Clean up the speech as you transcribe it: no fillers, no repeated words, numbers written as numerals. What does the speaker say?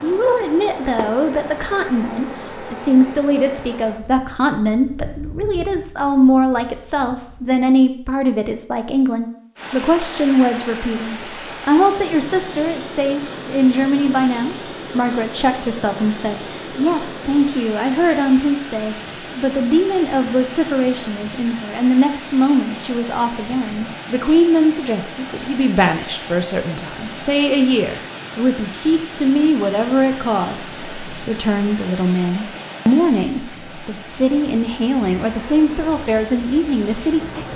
You will admit, though, that the continent, it seems silly to speak of the continent, but really it is all more like itself than any part of it is like England. The question was repeated. I hope that your sister is safe in Germany by now? Margaret checked herself and said, Yes, thank you, I heard on Tuesday. But the demon of vociferation was in her, and the next moment she was off again. The Queen then suggested that he be banished for a certain time, say a year. It would be cheap to me, whatever it cost, returned the little man. Morning, the city inhaling, or the same thoroughfares in the evening, the city